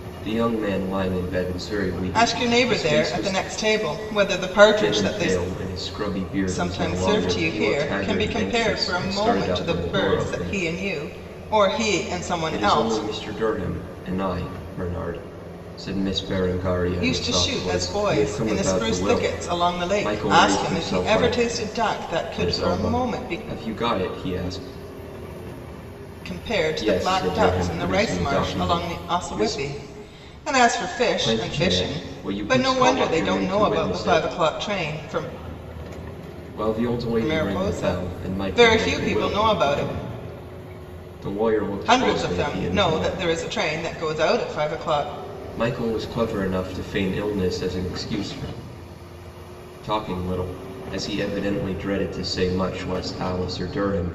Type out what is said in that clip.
The young man lying in bed was very weak. Ask your neighbour there at the next table whether the partridge that they sometimes serve to you here can be compared for a moment to the birds that he and you, or he and someone else, it is only Mr. Durham and I, Bernard, said Miss Berengaria, used to shoot as boys in the spruce thickets along the lake. Ask him if he ever tasted duck that could for a moment be... Have you got it? He asked. Compared to the black ducks in the rice marsh along the Ossawippi. And as for fish and fishing, but no wonder they don't know about the 5 o'clock train from Mariposa. Very few people know about it. Hundreds of them know that there is a train that goes out at 5 o'clock. Michael was clever enough to feign illness as an excuse for talking little, as he evidently dreaded to say much lest Alice or Durham